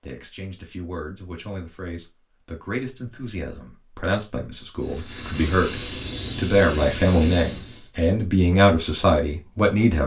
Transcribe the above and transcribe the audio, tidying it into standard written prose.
They exchanged a few words, of which only the phrase, "the greatest enthusiasm," pronounced by Mrs. Gould, could be heard. To bear my family name, and, being out of society, what need have